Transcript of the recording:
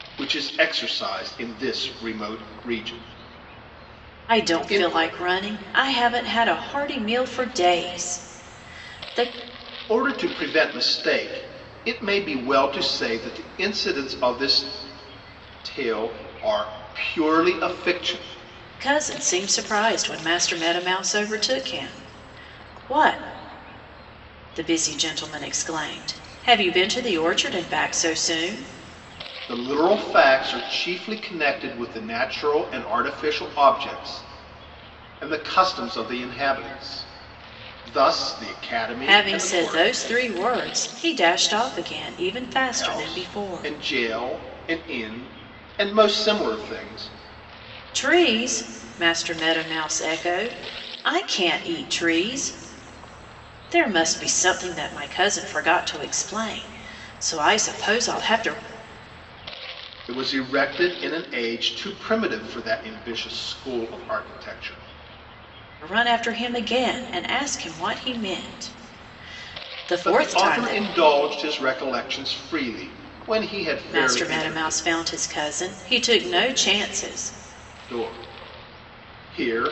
which is exercised in this remote region. I don't feel like running. I haven't had a hearty meal for days. In order to prevent mistake, it may be well to say that the incidents of this tale are purely a fiction. Cousin seemed surprised when Master Meadow Mouse overtook him. What? The busy gentleman exclaimed. Have you been to the orchard and back so soon? The literal facts are chiefly connected with the natural and artificial objects and the customs of the inhabitants. Thus, the academy. Having said those 3 words, he dashed off again, even faster than before. And jail, and inn, and most similar things. Trees? Master Meadow Mouse echoed. I can't eat trees. There must be something that my cousin forgot to explain, so I suppose I'll have to. It was erected in an age too primitive for that ambitious school of architecture. Run after him again and ask him what he meant. The 4th time the author indulged his recollections freely when he had fairly Master Meadow Mouse found his cousin. He took no chances. Door. Here,